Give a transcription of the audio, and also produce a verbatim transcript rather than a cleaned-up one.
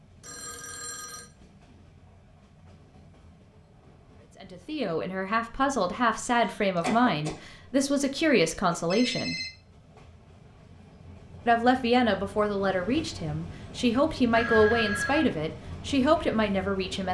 And to Theo, in her half-puzzled, half-sad frame of mind, this was a curious consolation. Would have left Vienna before the letter reached him. She hoped he might go away in spite of it. She hoped it might never reach him at